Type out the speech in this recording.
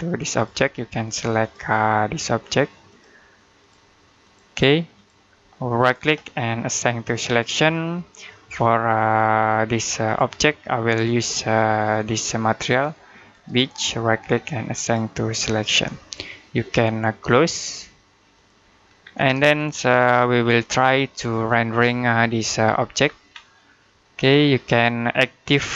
to this object, you can select this object. Okay, right click and assign to selection. For this object, I will use this material beach. Right click and assign to selection. You can close, and then we will try to rendering this object. Okay, you can active